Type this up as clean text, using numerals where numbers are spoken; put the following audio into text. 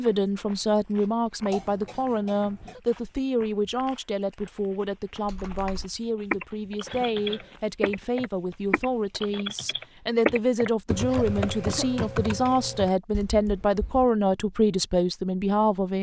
evident from certain remarks made by the coroner that the theory which Archdale had put forward at the club and Vice's hearing the previous day had gained favour with the authorities, and that the visit of the jurymen to the scene of the disaster had been intended by the coroner to predispose them in behalf of it.